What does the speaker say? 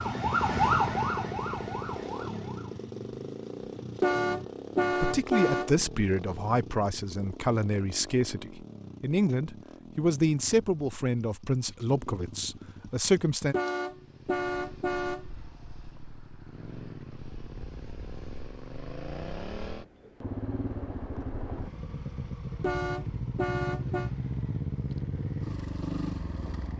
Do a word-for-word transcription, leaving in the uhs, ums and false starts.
Particularly at this period of high prices and culinary scarcity. In England, he was the inseparable friend of Prince Lobkowitz, a circumstance